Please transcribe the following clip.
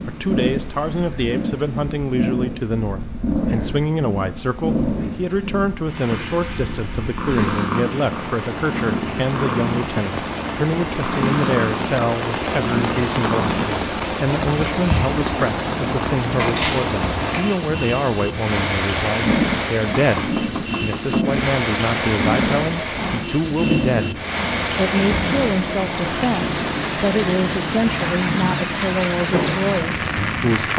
For 2 days Tarzan of the Apes had been hunting leisurely to the north, and swinging in a wide circle, he had returned to within a short distance of the clearing where he had left Bertha Kircher and the young lieutenant. Turning and twisting in midair, it fell with ever increasing velocity, and the Englishman held his breath as the thing hovered toward them. "You know where they are, white woman," he replied. "They are dead, and if this white man does not do as I tell him, he too will be dead." It may kill in self-defense, but it is essentially not a killer or destroyer. "Who is